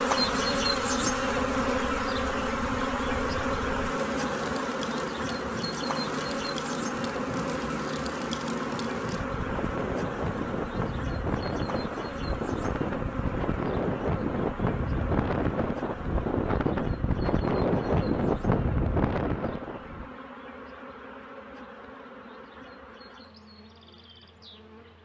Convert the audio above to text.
(no speech)